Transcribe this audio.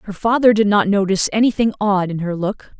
Her father did not notice anything odd in her look,